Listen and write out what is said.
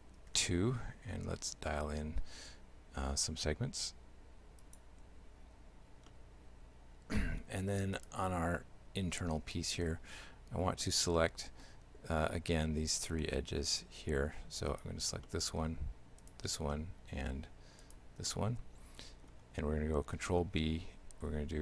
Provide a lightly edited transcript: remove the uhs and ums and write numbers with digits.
2, and let's dial in some segments. And then on our internal piece here, I want to select again these 3 edges here. So I'm going to select this one, and this one, and we're going to go Control B. We're going to do